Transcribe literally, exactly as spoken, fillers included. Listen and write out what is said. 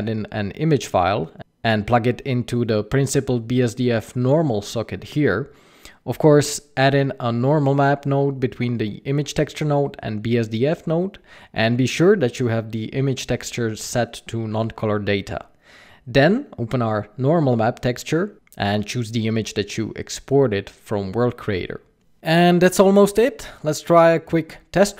in an image file and plug it into the principled B S D F normal socket here. Of course, add in a normal map node between the image texture node and B S D F node, and be sure that you have the image texture set to non-color data. Then open our normal map texture and choose the image that you exported from World Creator. And that's almost it. Let's try a quick test